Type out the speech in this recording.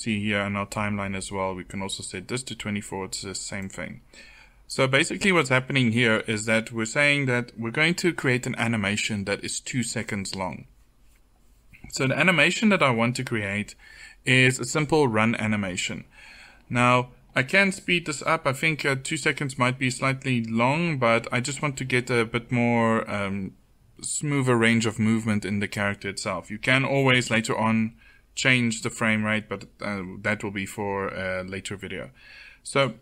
see here in our timeline as well, we can also set this to 24. It's the same thing. So basically what's happening here is that we're saying that we're going to create an animation that is 2 seconds long. So the animation that I want to create is a simple run animation. Now, I can speed this up. I think 2 seconds might be slightly long, but I just want to get a bit more smoother range of movement in the character itself. You can always later on change the frame rate, but that will be for a later video. So